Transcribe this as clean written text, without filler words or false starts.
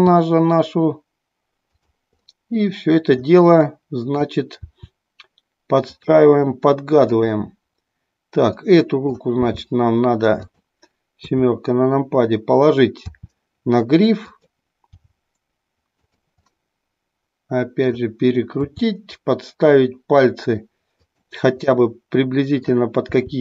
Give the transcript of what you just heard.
нашу. И все это дело, значит, подстраиваем, подгадываем. Так, эту руку, значит, нам надо, семерка на нампаде, положить на гриф. Опять же перекрутить, подставить пальцы хотя бы приблизительно под какие